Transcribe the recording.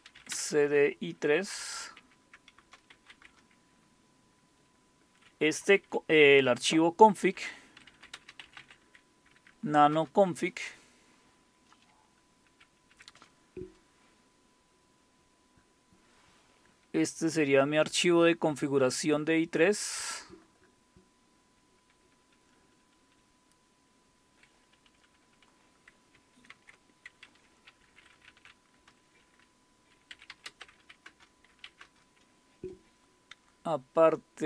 CDI3. El archivo config, nanoconfig, este sería mi archivo de configuración de i3. Aparte